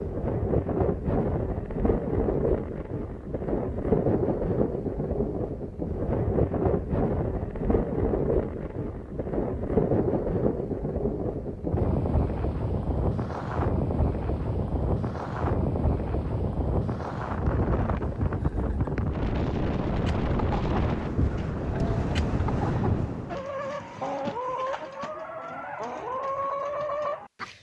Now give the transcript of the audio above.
(no speech)